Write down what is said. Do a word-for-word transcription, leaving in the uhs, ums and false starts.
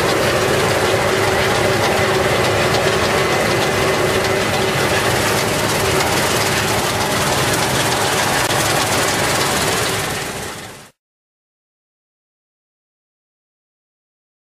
(no speech)